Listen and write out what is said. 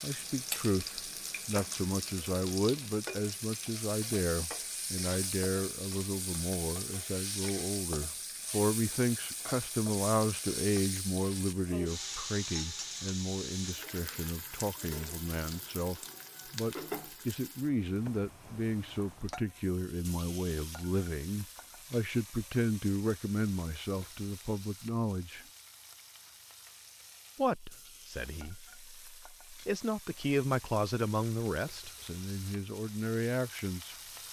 I speak truth, not so much as I would, but as much as I dare, and I dare a little more as I grow older. For methinks custom allows to age more liberty of prating and more indiscretion of talking of a man's self. But is it reason that, being so particular in my way of living, I should pretend to recommend myself to the public knowledge? What, said he, is not the key of my closet among the rest? And in his ordinary actions.